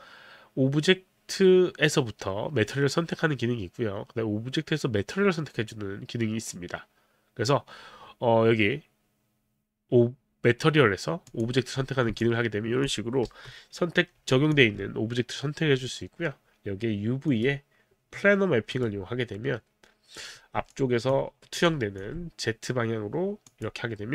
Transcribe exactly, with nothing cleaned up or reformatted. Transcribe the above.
오브젝트에서부터 매터리얼을 선택하는 기능이 있고요. 그다음에 오브젝트에서 매터리얼을 선택해주는 기능이 있습니다. 그래서 어, 여기 오, 매터리얼에서 오브젝트 선택하는 기능을 하게 되면 이런 식으로 선택 적용되어 있는 오브젝트 선택해 줄 수 있고요. 여기에 유브이에 플래너 매핑을 이용하게 되면 앞쪽에서 투영되는 Z 방향으로 이렇게 하게 되면